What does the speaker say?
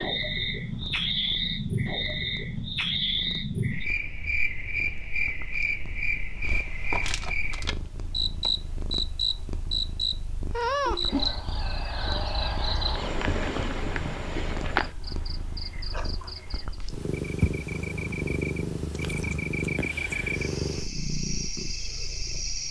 (no speech)